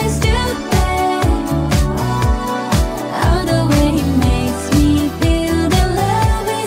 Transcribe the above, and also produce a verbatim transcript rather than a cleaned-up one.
(no speech)